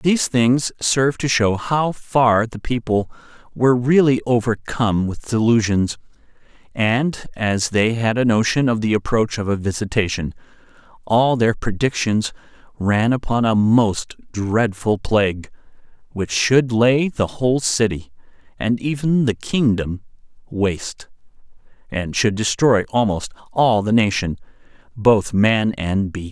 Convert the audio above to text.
These things serve to show how far the people were really overcome with delusions, and as they had a notion of the approach of a visitation, all their predictions ran upon a most dreadful plague, which should lay the whole city, and even the kingdom, waste, and should destroy almost all the nation, both man and beast.